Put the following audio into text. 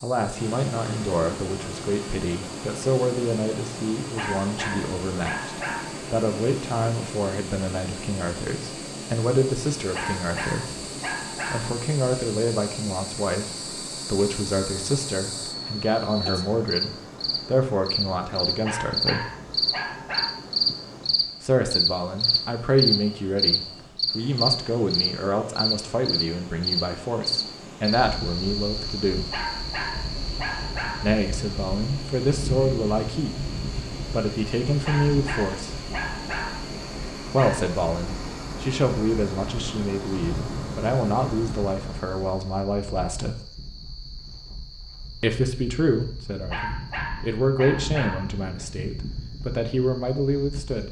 Alas, he might not endure, the which was great pity, that so worthy a knight as he was one should be overmatched. That of late time before had been a knight of King Arthur's, and wedded the sister of King Arthur. And for King Arthur lay by King Lot's wife, the which was Arthur's sister, and gat on her Mordred. Therefore King Lot held against Arthur. Sir, said Balin, I pray you make you ready, for ye must go with me, or else I must fight with you and bring you by force, and that were me loath to do. Nay, said Balin, for this sword will I keep, but it be taken from me with force. Well, said Balin, she shall bleed as much as she may bleed, but I will not lose the life of her whiles my life lasteth. If this be true, said Arthur, it were great shame unto mine estate, but that he were mightily withstood.